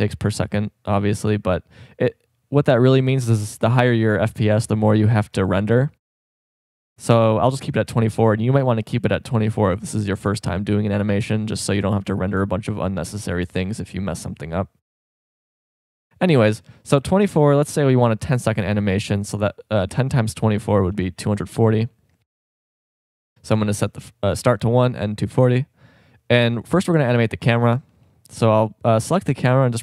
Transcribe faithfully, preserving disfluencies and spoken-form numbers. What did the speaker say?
optics per second, obviously, but it what that really means is the higher your F P S, the more you have to render. So I'll just keep it at twenty-four, and you might want to keep it at twenty-four if this is your first time doing an animation, just so you don't have to render a bunch of unnecessary things if you mess something up. Anyways, so twenty-four, let's say we want a ten second animation, so that uh, ten times twenty-four would be two hundred forty. So I'm going to set the uh, start to one and two forty. And first we're going to animate the camera. So I'll uh, select the camera and just